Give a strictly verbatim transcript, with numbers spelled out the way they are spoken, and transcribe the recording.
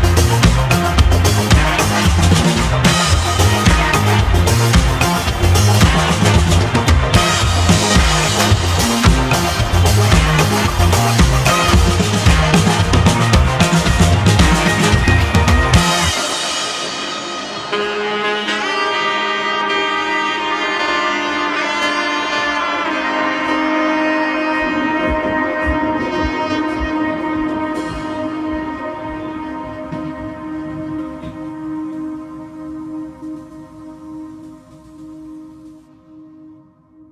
(no speech)